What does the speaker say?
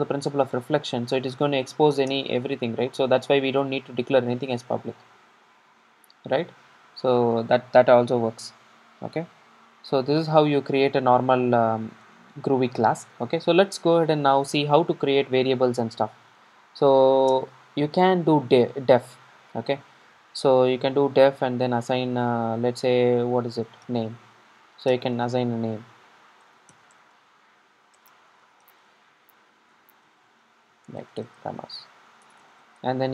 the principle of reflection, so it is going to expose everything, right? So that's why we don't need to declare anything as public, right? So that also works. Okay, so this is how you create a normal Groovy class. Okay, so let's go ahead and now see how to create variables and stuff. So you can do def. Okay, so you can do def and then assign let's say, what is it, name. So you can assign a name. Like Ramas, and then